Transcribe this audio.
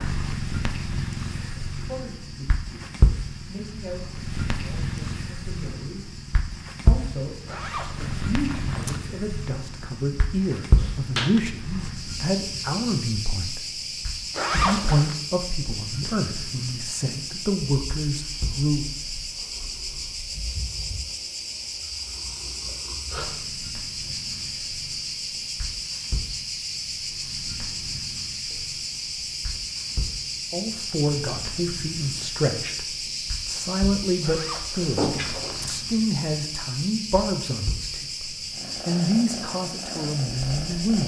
Also, the dust-covered ear of the Venusians had our viewpoint, the viewpoint of people on the earth who we sent the workers through. All four got their feet and stretched, silently but thoroughly. Skin has tiny barbs on its tip, and these cause it to remain in the wound.